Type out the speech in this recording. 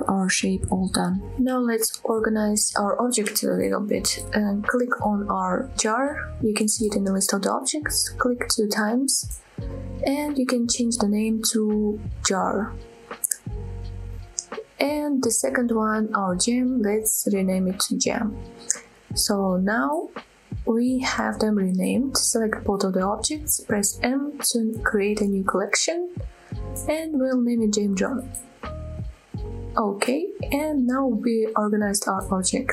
our shape all done. Now let's organize our object a little bit. Click on our jar. You can see it in the list of the objects. Click 2 times and you can change the name to jar. And the second one, our gem, let's rename it to gem. So now we have them renamed. Select both of the objects, press M to create a new collection, and we'll name it Gem Jar. Okay, and now we organized our object.